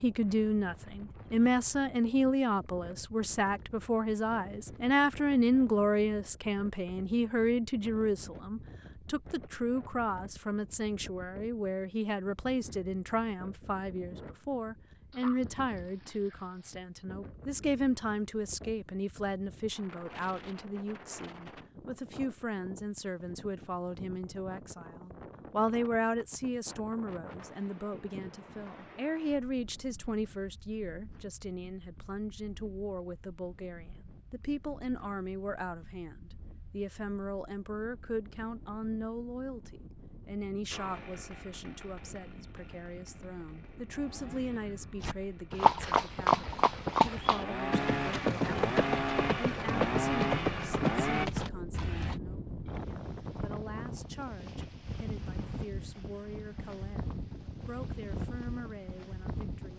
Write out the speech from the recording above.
He could do nothing. Emesa and Heliopolis were sacked before his eyes, and after an inglorious campaign he hurried to Jerusalem, took the true cross from its sanctuary, where he had replaced it in triumph 5 years before, and retired to Constantinople. This gave him time to escape, and he fled in a fishing boat out into the Euxine, with a few friends and servants who had followed him into exile. While they were out at sea a storm arose, and the boat began to fill. Ere he had reached his 21st year, Justinian had plunged into war with the Bulgarians. The people and army were out of hand. The ephemeral emperor could count on no loyalty, and any shock was sufficient to upset his precarious throne. The troops of Leonidas betrayed the gates of the capital to the followers of and Anaxagoras seized Constantinople. But a last charge, headed by fierce warrior Caled, broke their firm array when a victory